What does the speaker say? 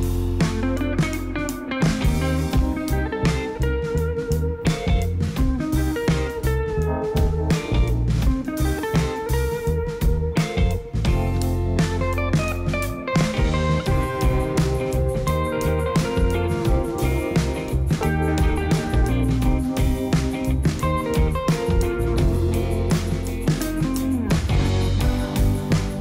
(no speech)